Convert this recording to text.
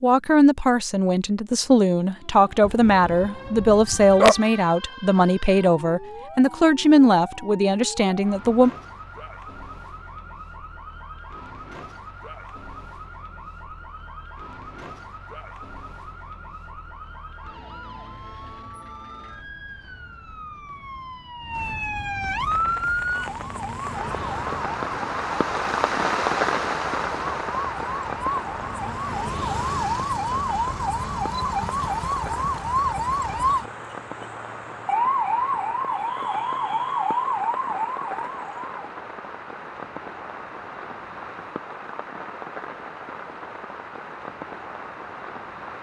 Walker and the parson went into the saloon, talked over the matter, the bill of sale was made out, the money paid over, and the clergyman left with the understanding that the woman